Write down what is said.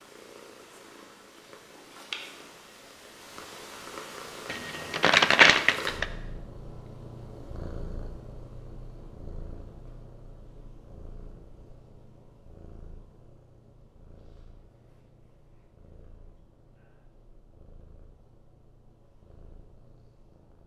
(no speech)